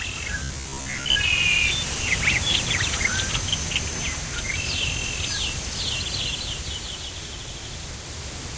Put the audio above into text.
(no speech)